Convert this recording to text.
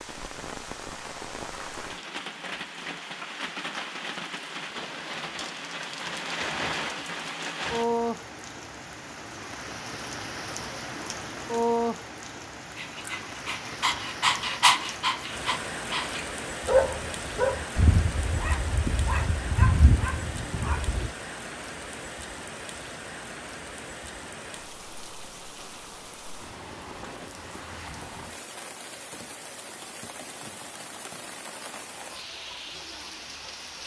(no speech)